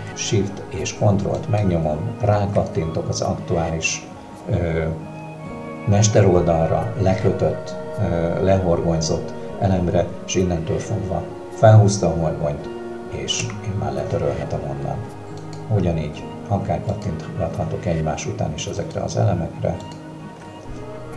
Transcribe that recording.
Shift és Ctrl-t megnyomom, rákattintok az aktuális mesteroldalra, lekötött, lehorgonyzott elemre, és innentől fogva felhúzta a horgonyt, és én már letörölhetem onnan. Ugyanígy akár kattinthatok egymás után is ezekre az elemekre,